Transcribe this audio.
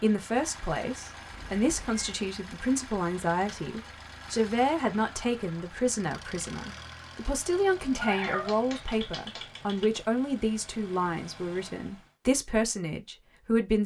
In the first place, and this constituted the principal anxiety, Javert had not taken the prisoner. The postilion contained a roll of paper on which only these 2 lines were written. This personage, who had been